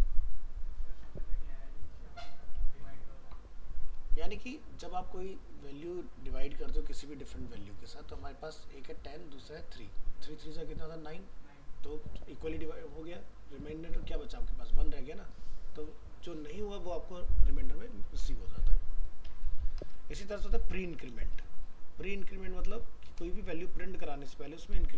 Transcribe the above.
यानी कि जब आप कोई वैल्यू डिवाइड करते हो किसी भी डिफरेंट वैल्यू के साथ, तो हमारे पास एक है 10, दूसरा है 3, 3 3 से कितना था 9, तो इक्वली डिवाइड हो गया। रिमाइंडर क्या बचा आपके पास 1 रह गया ना, तो जो नहीं हुआ वो आपको रिमाइंडर में रिसीव हो जाता है। इसी तरह से होता है प्री इंक्रीमेंट। प्री इंक्रीमेंट मतलब कोई भी वैल्यू प्रिंट कराने से पहले उसमें